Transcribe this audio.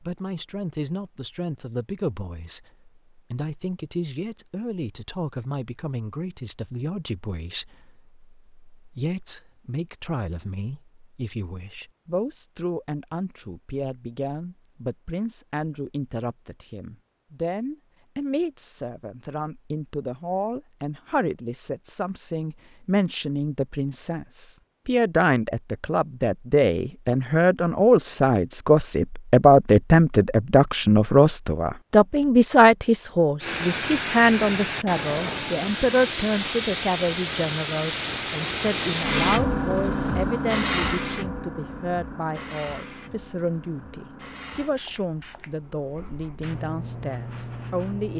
But my strength is not the strength of the bigger boys, and I think it is yet early to talk of my becoming greatest of the Ojibways. Yet make trial of me, if you wish." Both true and untrue, Pierre began, but Prince Andrew interrupted him. Then a maidservant ran into the hall and hurriedly said something mentioning the princess. Pierre dined at the club that day and heard on all sides gossip about the attempted abduction of Rostova. Stopping beside his horse, with his hand on the saddle, the emperor turned to the cavalry general and said in a loud voice, evidently wishing to be heard by all, "Officer on duty." He was shown to the door leading downstairs. Only